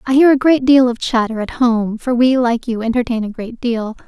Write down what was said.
I hear a great deal of chatter at home, for we, like you, entertain a great deal.